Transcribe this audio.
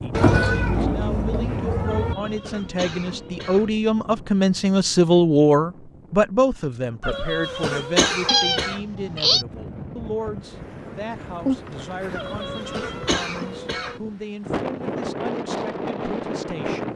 now willing to throw on its antagonist the odium of commencing a civil war, but both of them prepared for an event which they deemed inevitable. The Lords, that house, desired a conference with the Commons, whom they informed of this unexpected protestation.